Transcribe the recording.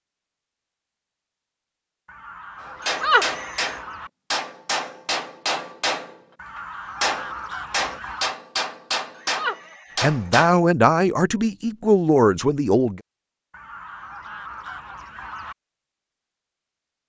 And thou and I are to be equal lords when the old